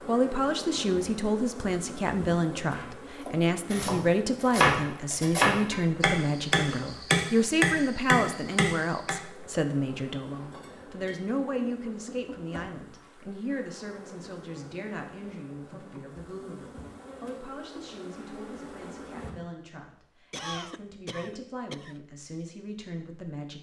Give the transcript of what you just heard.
While he polished the shoes, he told his plans to Captain Bill and Trot, and asked them to be ready to fly with him as soon as he returned with the magic umbrella. "You're safer in the palace than anywhere else," said the major domo, "for there's no way you can escape from the island, and here the servants and soldiers dare not injure you for fear of the Boolooroo." While he polished the shoes, he told his plans to Captain Bill and Trot, and asked them to be ready to fly with him as soon as he returned with the magic